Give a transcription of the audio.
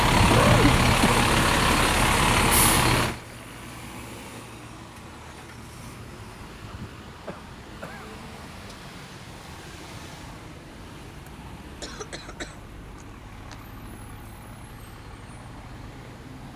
(no speech)